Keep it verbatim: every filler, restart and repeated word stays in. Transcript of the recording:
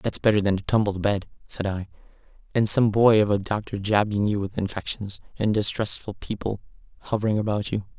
That's better than to tumble to bed, said I. And some boy of a doctor jabbing you with infections, and distressful people hovering about you.